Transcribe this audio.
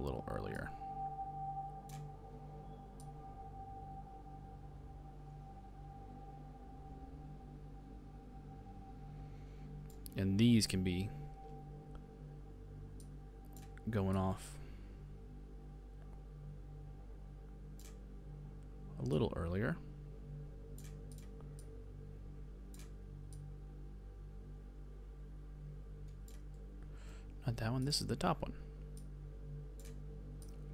a little earlier. And these can be going off a little earlier. Not that one, this is the top one.